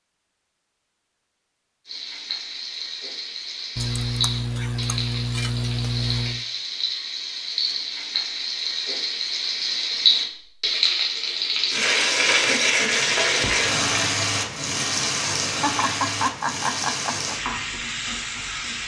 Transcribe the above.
(no speech)